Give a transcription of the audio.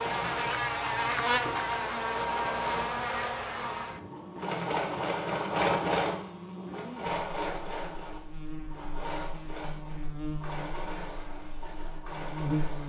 (no speech)